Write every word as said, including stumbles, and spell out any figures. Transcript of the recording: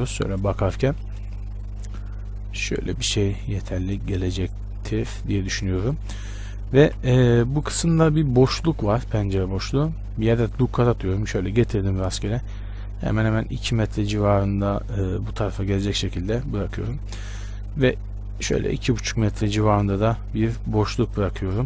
Sonra bakarken şöyle bir şey yeterli gelecektir diye düşünüyorum. Ve e, bu kısımda bir boşluk var, pencere boşluğu. Bir yerde dukkat atıyorum, şöyle getirdim rastgele. Hemen hemen iki metre civarında e, bu tarafa gelecek şekilde bırakıyorum. Ve şöyle iki buçuk metre civarında da bir boşluk bırakıyorum.